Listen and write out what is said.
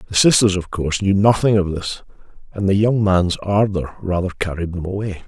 The sisters, of course, knew nothing of this, and the young man's ardour rather carried them away.